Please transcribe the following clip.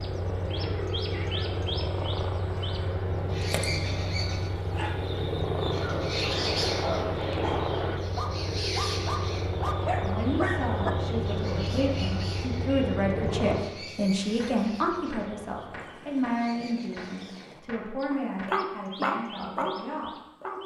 She threw the red chair. Then she again occupied herself, admiring and gazing, to a poor man had a grand dog.